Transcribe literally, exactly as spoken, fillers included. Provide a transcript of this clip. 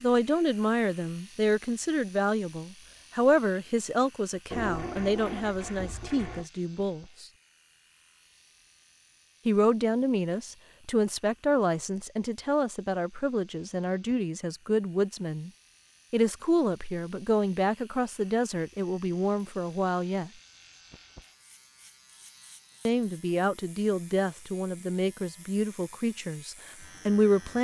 Though I don't admire them, they are considered valuable. However, his elk was a cow, and they don't have as nice teeth as do bulls. He rode down to meet us, to inspect our license, and to tell us about our privileges and our duties as good woodsmen. It is cool up here, but going back across the desert, it will be warm for a while yet. It seemed to be out to deal death to one of the Maker's beautiful creatures, and we were planning